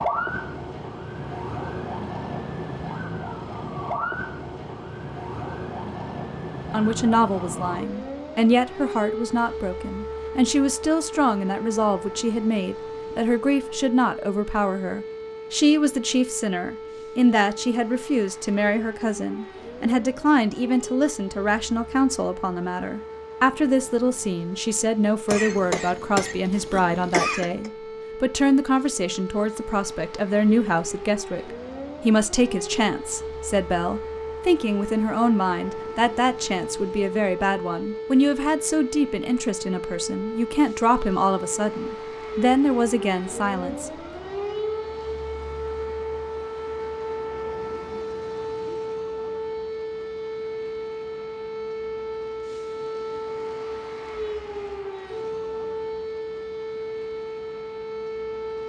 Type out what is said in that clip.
on which a novel was lying, and yet her heart was not broken, and she was still strong in that resolve which she had made, that her grief should not overpower her. She was the chief sinner, in that she had refused to marry her cousin, and had declined even to listen to rational counsel upon the matter. After this little scene, she said no further word about Crosbie and his bride on that day, but turned the conversation towards the prospect of their new house at Guestwick. "He must take his chance," said Belle, thinking within her own mind that that chance would be a very bad one. When you have had so deep an interest in a person, you can't drop him all of a sudden. Then there was again silence.